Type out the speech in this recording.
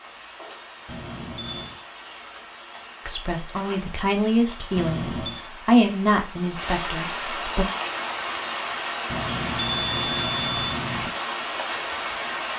Expressed only the kindliest feeling. I am not an inspector, but